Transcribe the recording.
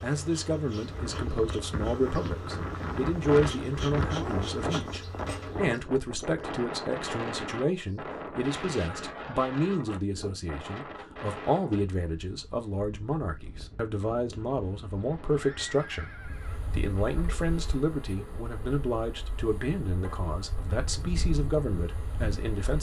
As this government is composed of small republics, it enjoys the internal happiness of each, and with respect to its external situation, it is possessed, by means of the association, of all the advantages of large monarchies. Have devised models of a more perfect structure. The enlightened friends to liberty would have been obliged to abandon the cause of that species of government as indefensible.